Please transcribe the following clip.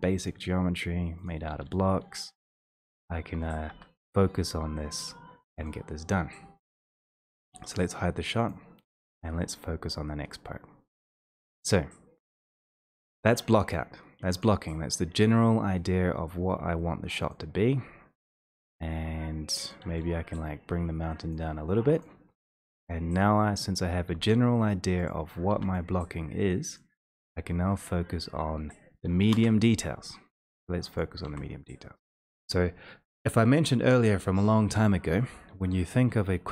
basic geometry made out of blocks, I can focus on this and get this done. So let's hide the shot and let's focus on the next part. So that's block out, that's blocking, that's the general idea of what I want the shot to be. And maybe I can like bring the mountain down a little bit. And now since I have a general idea of what my blocking is, I can now focus on the medium details. Let's focus on the medium details. So if I mentioned earlier from a long time ago, when you think of a